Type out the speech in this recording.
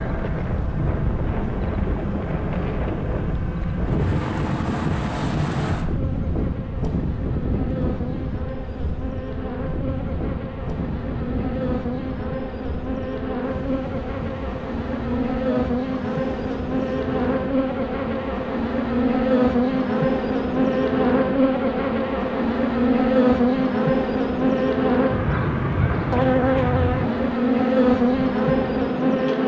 (no speech)